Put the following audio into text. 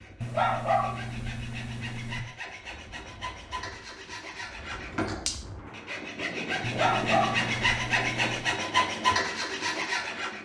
(no speech)